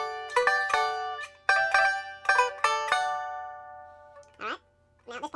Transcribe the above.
(no speech)